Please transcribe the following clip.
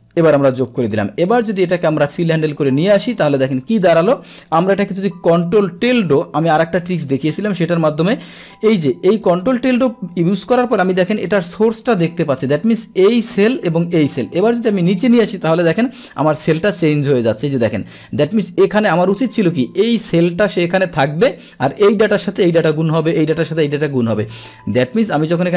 এবার আমরা যোগ করে দিলাম। এবার যদি এটাকে আমরা ফিল হ্যান্ডেল করে নিয়ে আসি তাহলে দেখেন কি দাঁড়ালো। আমরা এটাকে যদি কন্ট্রোল টেলডো, আমি আরেকটা ট্রিক্স দেখিয়েছিলাম সেটার মাধ্যমে, এই যে এই কন্ট্রোল টেলডো ইউজ করার পর আমি দেখেন এটার সোর্সটা দেখতে পাচ্ছি, দ্যাট মিনস এই সেল এবং এই সেল। এবার যদি আমি নিচে নিয়ে আসি তাহলে দেখেন আমার সেলটা চেঞ্জ হয়ে যাচ্ছে, এই যে দেখেন, দ্যাট মিনস এখানে আমার উচিত ছিল কি এই সেলটা সে এখানে থাকবে আর এই ডাটার সাথে এই ডাটা গুণ হবে, এই ডাটার সাথে এই ডাটা গুণ হবে। দ্যাট মিনস আমি যখন